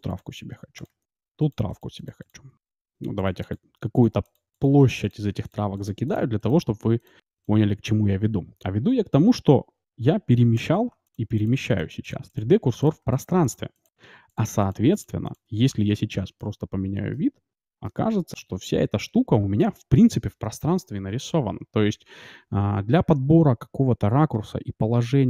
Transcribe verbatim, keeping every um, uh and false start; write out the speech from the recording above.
травку себе хочу. Тут травку себе хочу. Ну, давайте хоть какую-то площадь из этих травок закидаю для того, чтобы вы поняли, к чему я веду. А веду я к тому, что я перемещал и перемещаю сейчас три дэ-курсор в пространстве. А соответственно, если я сейчас просто поменяю вид, окажется, что вся эта штука у меня в принципе в пространстве нарисована. То есть для подбора какого-то ракурса и положения